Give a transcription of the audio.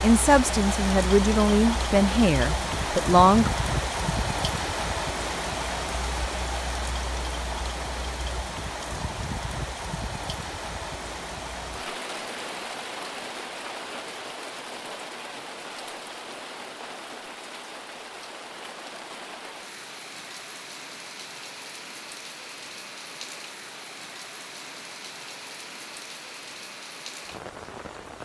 In substance, it had originally been hair, but long